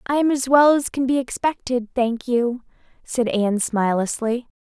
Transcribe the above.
"I am as well as can be expected, thank you," said Anne smilelessly.